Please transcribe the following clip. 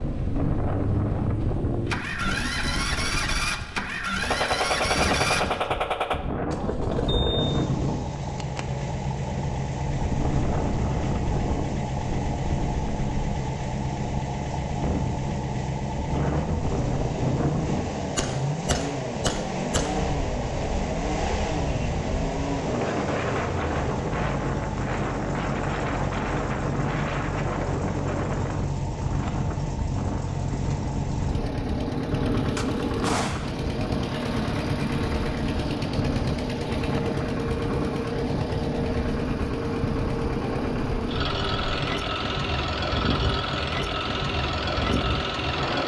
(no speech)